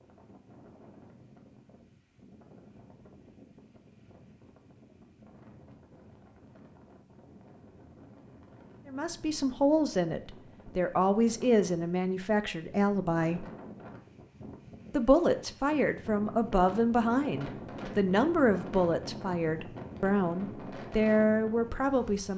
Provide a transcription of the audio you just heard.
There must be some holes in it. There always is in a manufactured alibi. The bullets fired from above and behind. The number of bullets fired. Brown. There were probably some